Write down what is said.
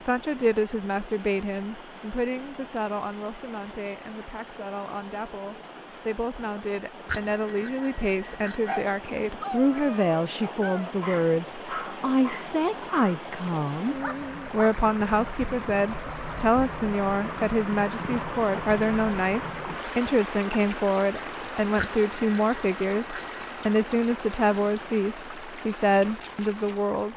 Sancho did as his master bade him, and putting the saddle on Rocinante and the pack saddle on Dapple, they both mounted, and at a leisurely pace entered the arcade. Through her veil she formed the words, "I said I'd come." Whereupon the housekeeper said, "Tell us, señor, at his Majesty's court are there no knights?" Interest then came forward and went through 2 more figures, and as soon as the tabors ceased, he said, "End of the world!